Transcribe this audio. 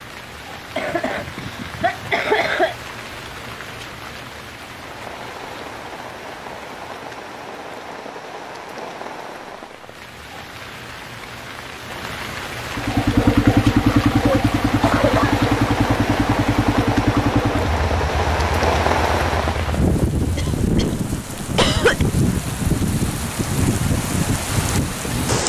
(no speech)